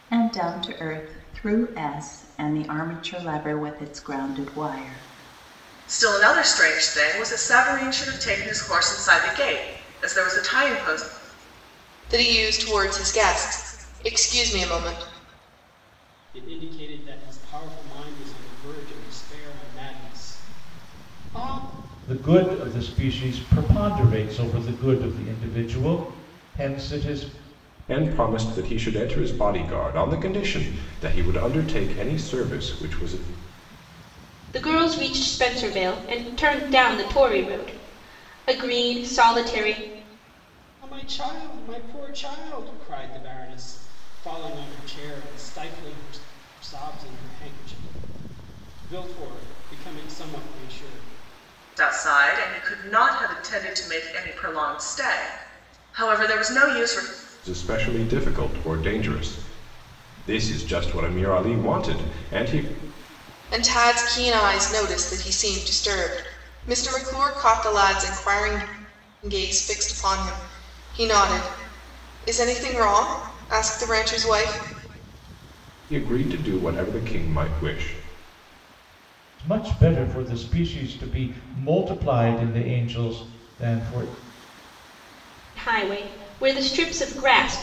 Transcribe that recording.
and down to earth through S and the armature lever with its grounded wire. Still another strange thing was that Savareen should have taken his horse inside the gate, as there was a tying post that he used towards his guests. Excuse me a moment. It indicated that his powerful mind was on the verge of despair and madness. The good of the species preponderates over the good of the individual, hence it is... And promised that he should enter his bodyguard on the condition that he would undertake any service which was... The girls reached Spencervale and turned down the Tory road. A green, solitary... "Oh, my child, my poor child," cried the Baroness, falling on her chair and stifling her sobs in her handkerchief. Villefort, becoming somewhat reassured. Outside, and he could not have intended to make any prolonged stay. However, there was no use for... especially difficult or dangerous. This is just what Amir Ali wanted, and he... And Tad's keen eyes noticed that he seemed disturbed. Mr. McClure caught the lad's inquiring gaze fixed upon him. He nodded. "Is anything wrong?" asked the rancher's wife. He agreed to do whatever the king might wish. It's much better for the species to be multiplied in the angels than for... Highway, where the strips of grass